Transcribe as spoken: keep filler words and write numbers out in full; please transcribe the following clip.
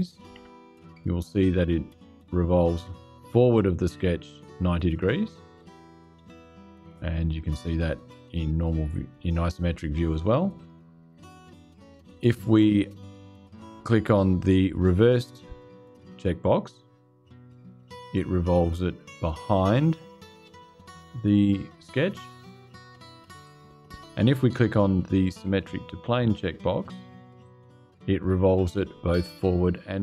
you will see that it revolves forward of the sketch ninety degrees, and you can see that in normal in isometric view as well. If we click on the reversed checkbox, it revolves it behind the sketch. And if we click on the symmetric to plane checkbox, it revolves it both forward and